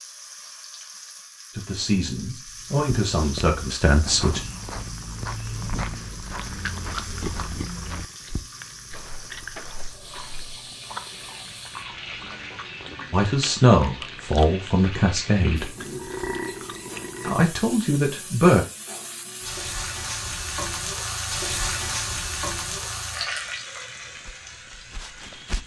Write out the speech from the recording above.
of the season, owing to some circumstance which white as snow fall from the cascade. I told you that birds